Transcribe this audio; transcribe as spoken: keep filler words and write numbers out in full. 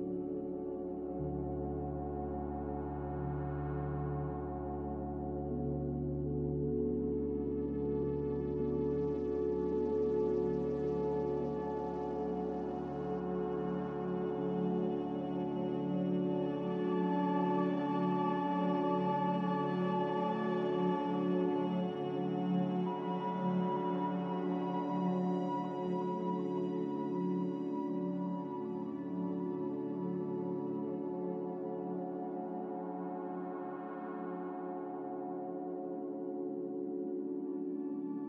(no speech)